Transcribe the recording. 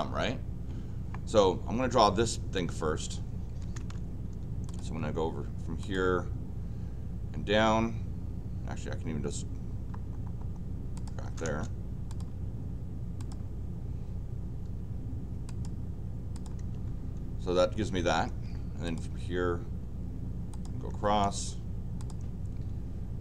right? So I'm going to draw this thing first. So I'm going to go over from here and down. Actually, I can even just back there. So that gives me that. And then from here, go across.